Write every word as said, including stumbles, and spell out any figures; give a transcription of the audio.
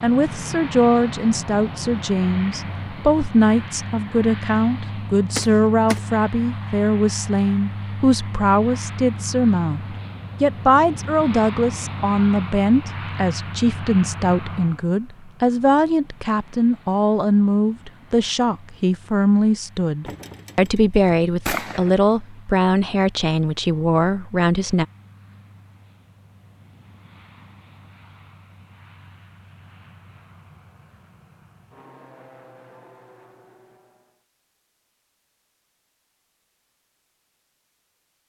and with Sir George and stout Sir James, both knights of good account, good Sir Ralph Raby there was slain, whose prowess did surmount. Yet bides Earl Douglas on the bent, as chieftain stout and good, as valiant captain all unmoved, the shock he firmly stood. To be buried with a little brown hair chain which he wore round his neck.